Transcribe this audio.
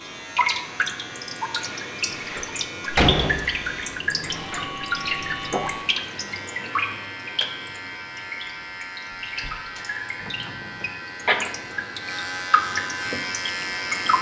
(no speech)